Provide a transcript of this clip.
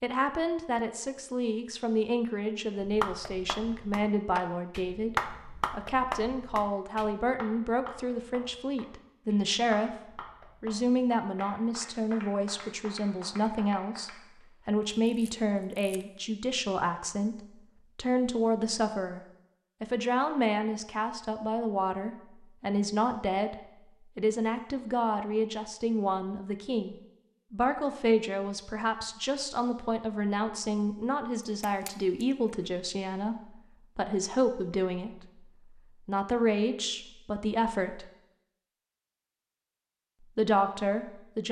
It happened that at 6 leagues from the anchorage of the naval station commanded by Lord David, a captain called Halyburton broke through the French fleet. Then the sheriff, resuming that monotonous tone of voice which resembles nothing else, and which may be termed a judicial accent, turned toward the sufferer. If a drowned man is cast up by the water, and is not dead, it is an act of God readjusting one of the king. Barkilphedro was perhaps just on the point of renouncing not his desire to do evil to Josiana, but his hope of doing it. Not the rage, but the effort. The doctor,